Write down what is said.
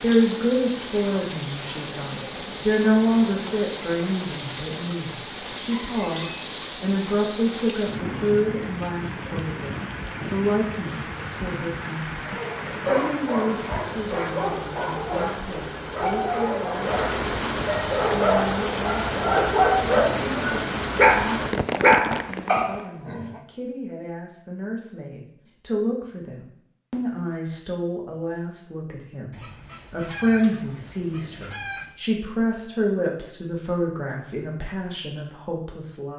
There is good as spoiled him, she thought. They're no longer fit for anything but me. She paused and abruptly took up the third and last photograph, the likeness of poor Hickman. Something very peculiar now with his bent head, awful Kitty had asked the nursemaid to look for them. Her eyes stole a last look at him. A frenzy seized her. She pressed her lips to the photograph in a passion of hopeless love.